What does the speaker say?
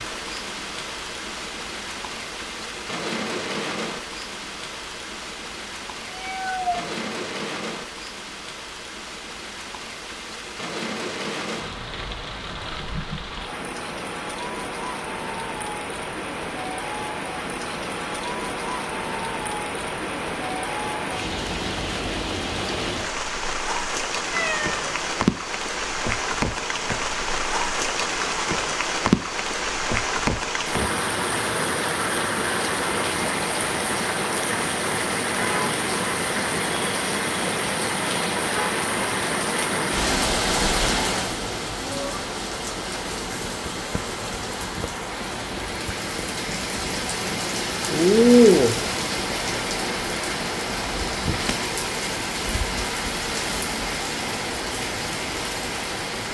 (no speech)